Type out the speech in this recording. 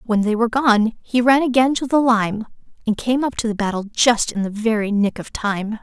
When they were gone, he ran again to the lime, and came up to the battle just in the very nick of time.